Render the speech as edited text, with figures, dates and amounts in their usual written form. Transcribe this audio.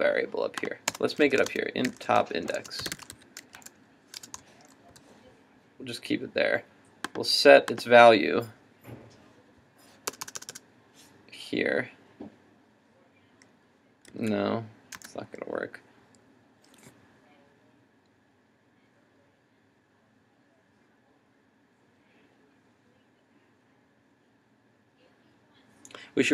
variable up here. Let's make it up here, int top index. We'll just keep it there. We'll set its value here. No, it's not going to work.